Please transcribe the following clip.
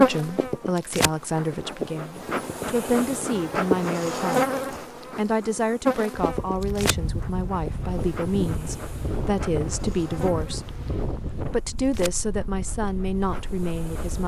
Alexei Alexandrovich began, to have been deceived in my married life, and I desire to break off all relations with my wife by legal means, that is, to be divorced. But to do this so that my son may not remain with his mother.